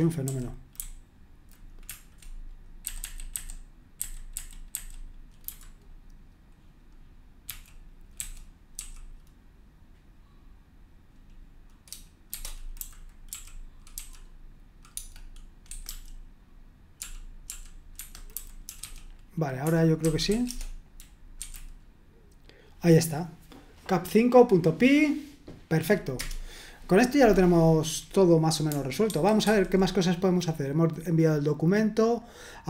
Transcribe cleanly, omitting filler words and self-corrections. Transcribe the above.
Un fenómeno. Vale, ahora yo creo que sí. Ahí está. Cap5.pi. Perfecto. Con esto ya lo tenemos todo más o menos resuelto. Vamos a ver qué más cosas podemos hacer. Hemos enviado el documento.